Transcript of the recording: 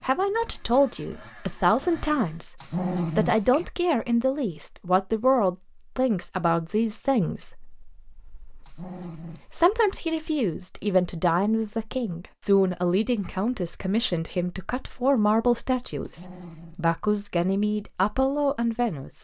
Have I not told you 1,000 times that I don't care in the least what the world thinks about these things?" Sometimes he refused even to dine with the king. Soon a leading countess commissioned him to cut 4 marble statues, Bacchus, Ganymede, Apollo, and Venus.